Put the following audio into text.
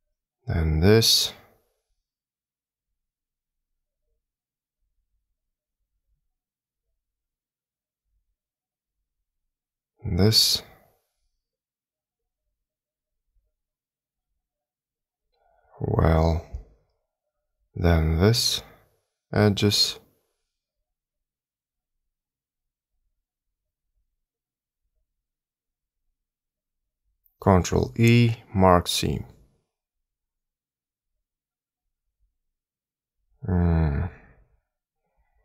then this. And this. Well, then this edges. Ctrl E, mark seam.